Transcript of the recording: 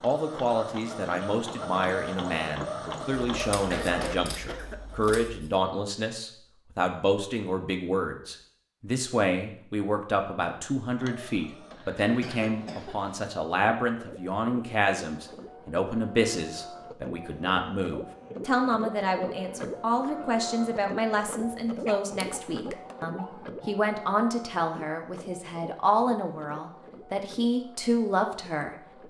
All the qualities that I most admire in a man were clearly shown at that juncture. Courage and dauntlessness, without boasting or big words. This way, we worked up about 200 feet, but then we came upon such a labyrinth of yawning chasms and open abysses that we could not move. Tell Mama that I will answer all her questions about my lessons and clothes next week. He went on to tell her, with his head all in a whirl, that he, too, loved her,